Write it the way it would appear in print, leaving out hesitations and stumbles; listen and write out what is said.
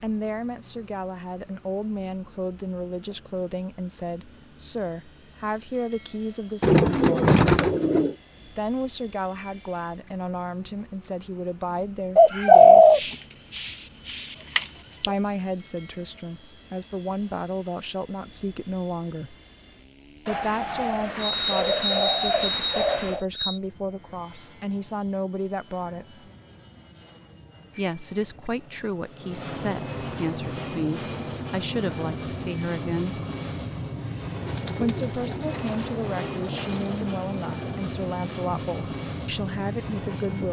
And there met Sir Galahad an old man clothed in religious clothing, and said: Sir, have here the keys of this castle. Then was Sir Galahad glad, and unarmed him, and said he would abide there 3 days. By my head, said Tristram, as for one battle thou shalt not seek it no longer. With that Sir Launcelot saw the candlestick with the 6 tapers come before the cross, and he saw nobody that brought it. Yes, it is quite true what Keith said, answered the queen. I should have liked to see her again. When Sir Percivale came to the recluse, she knew him well enough, and Sir Launcelot both. Shall have it with a good will,